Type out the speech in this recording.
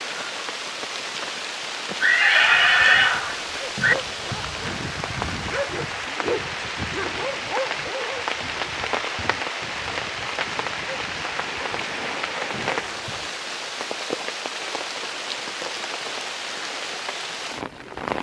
(no speech)